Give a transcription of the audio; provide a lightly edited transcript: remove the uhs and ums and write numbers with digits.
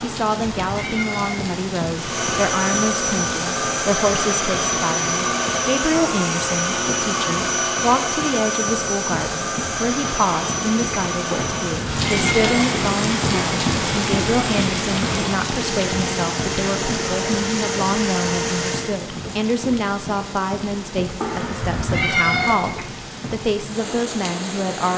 He saw them galloping along the muddy road, their armors clinking, their horses' hoofs clattering. Gabriel Anderson, the teacher, walked to the edge of the school garden, where he paused and decided what to do. They stood in the falling snow, and Gabriel Anderson could not persuade himself that they were people whom he had long known and understood. Anderson now saw 5 men's faces at the steps of the town hall, the faces of those men who had already